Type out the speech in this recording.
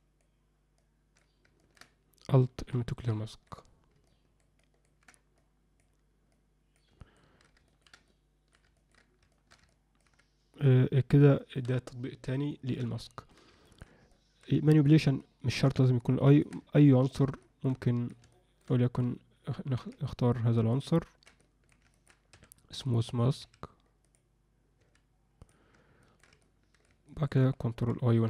Alt M to clear mask. كده ده التطبيق التاني للماسك. مانيبيوليشن مش شرط لازم يكون اي عنصر، ممكن وليكن نختار هذا العنصر سموث ماسك، بعد كده كنترول اي